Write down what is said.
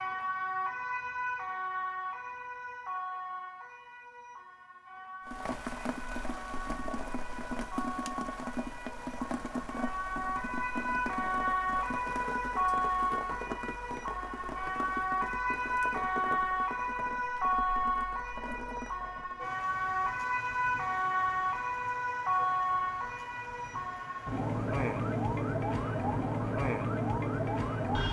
(no speech)